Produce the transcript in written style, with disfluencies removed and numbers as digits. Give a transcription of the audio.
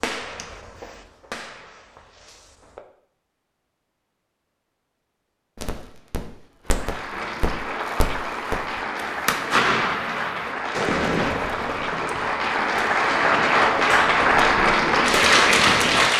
(no speech)